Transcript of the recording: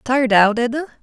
Tar daudet?